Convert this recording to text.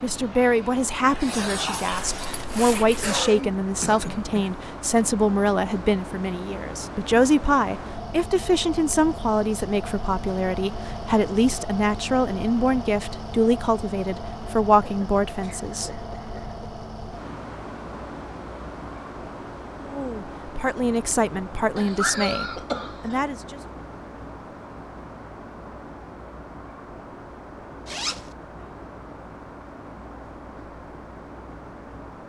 Mr. Barry, what has happened to her? She gasped, more white and shaken than the self-contained, sensible Marilla had been for many years. But Josie Pye, if deficient in some qualities that make for popularity, had at least a natural and inborn gift, duly cultivated, for walking board fences. Oh, partly in excitement, partly in dismay. And that is just...